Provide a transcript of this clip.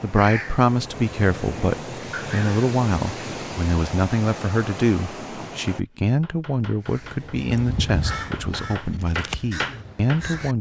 The bride promised to be careful, but in a little while, when there was nothing left for her to do, she began to wonder what could be in the chest which was opened by the key,